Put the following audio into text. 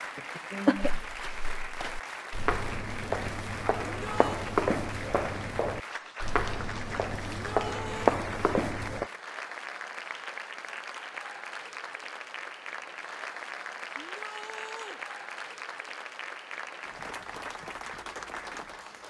(no speech)